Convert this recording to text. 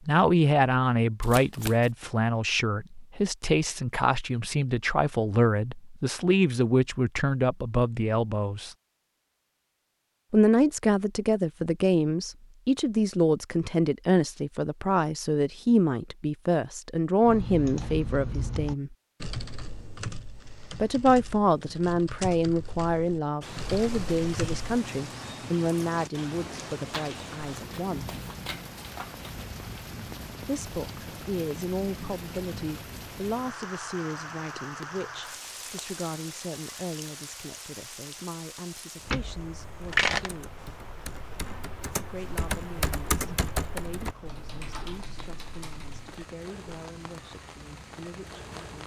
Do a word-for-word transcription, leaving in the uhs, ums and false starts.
Now he had on a bright red flannel shirt. His tastes in costume seemed a trifle lurid, the sleeves of which were turned up above the elbows. When the knights gathered together for the games, each of these lords contended earnestly for the prize so that he might be first and draw on him the favour of his dame. Better by far that a man pray and require in love all the dames of his country than run mad in woods for the bright eyes of one. This book is, in all probability, the last of a series of writings of which, disregarding certain earlier disconnected essays, my anticipations were fulfilled. It's a great love and nearness. The lady calls those three distressed demands to be buried well and worshipped in the rich